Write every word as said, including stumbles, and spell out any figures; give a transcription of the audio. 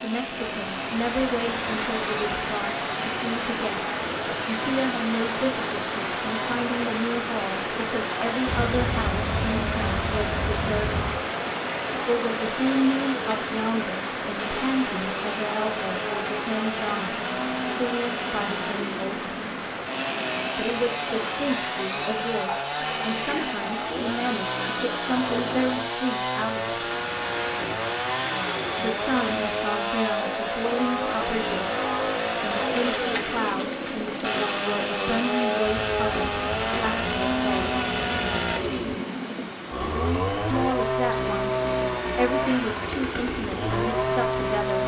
The Mexicans never wait until it is dark to begin to dance, and Thea had no difficulty in finding the new hall because every other house in town was deserted. There was the same moon up yonder, and the canteen at her elbow was the same John, filled by the same openings. But it was distinctly a voice, and sometimes he managed to get something very sweet out of it. The sun had gone down a glowing copper disk, and the fleecy clouds in the east were a burning rose-colored black-and gold. Small as that one, everything was too intimate and mixed up together